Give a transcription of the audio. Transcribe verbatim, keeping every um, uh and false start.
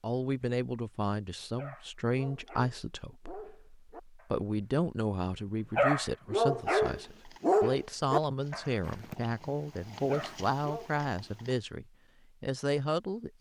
all we've been able to find is some strange isotope. But we don't know how to reproduce it or synthesize it. Late Solomon's harem cackled and voiced loud cries of misery as they huddled